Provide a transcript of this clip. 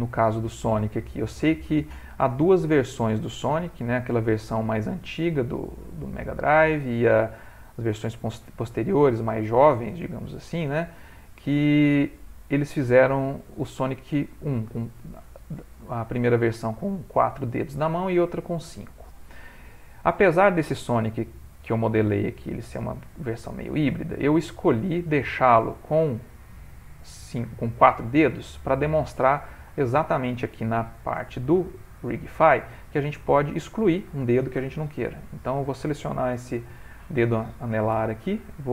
No caso do Sonic aqui, eu sei que há duas versões do Sonic, né? Aquela versão mais antiga do Mega Drive e as versões posteriores, mais jovens, digamos assim, né? Que eles fizeram o Sonic 1, a primeira versão com 4 dedos na mão e outra com 5. Apesar desse Sonic que eu modelei aqui, ele ser uma versão meio híbrida, eu escolhi deixá-lo com 4 dedos para demonstrar exatamente aqui na parte do Rigify que a gente pode excluir um dedo que a gente não queira. Então eu vou selecionar esse dedo anelar aqui, vou